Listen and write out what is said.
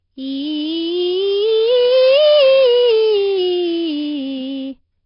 (no speech)